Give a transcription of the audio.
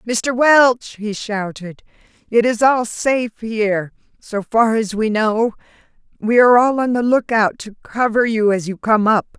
"Mr. Welch," he shouted, "it is all safe here, so far as we know. We are all on the lookout to cover you as you come up.